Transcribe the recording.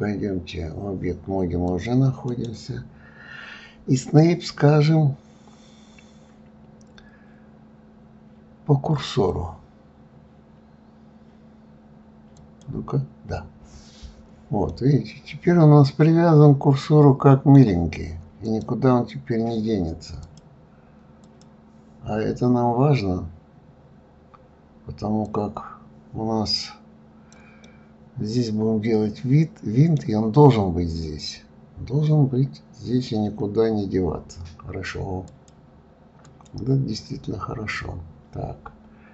Пойдемте в объект ноги, мы уже находимся. И Снейп, скажем, по курсору. Ну-ка, да. Вот, видите, теперь у нас привязан к курсору как миленький. И никуда он теперь не денется. А это нам важно, потому как у нас здесь будем делать винт, и он должен быть здесь. Должен быть здесь и никуда не деваться. Хорошо. Да, действительно хорошо. Так.